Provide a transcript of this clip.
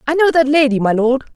I know that lady, my lord.